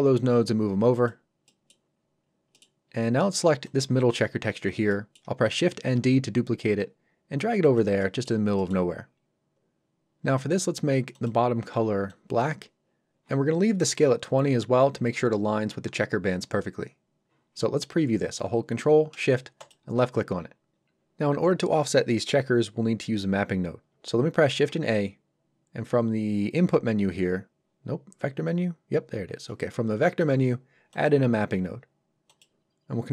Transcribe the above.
those nodes and move them over. And now let's select this middle checker texture here. I'll press Shift and D to duplicate it and drag it over there just in the middle of nowhere. Now for this, let's make the bottom color black, and we're going to leave the scale at 20 as well to make sure it aligns with the checker bands perfectly. So let's preview this. I'll hold Control, Shift, and left click on it. Now in order to offset these checkers, we'll need to use a mapping node. So let me press Shift and A, and from the input menu here, vector menu? Yep, there it is. Okay, from the vector menu, add in a mapping node. And we'll